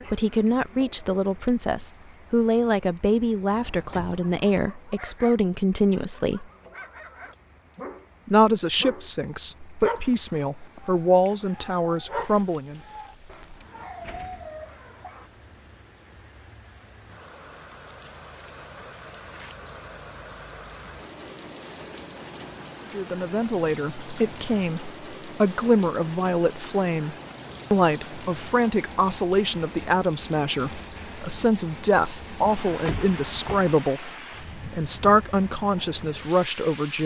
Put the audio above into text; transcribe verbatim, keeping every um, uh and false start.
but he could not reach the little princess, who lay like a baby laughter cloud in the air, exploding continuously. Not as a ship sinks, but piecemeal, her walls and towers crumbling in. Than a ventilator, it came, a glimmer of violet flame, light, a frantic oscillation of the atom smasher, a sense of death, awful and indescribable, and stark unconsciousness rushed over Jim.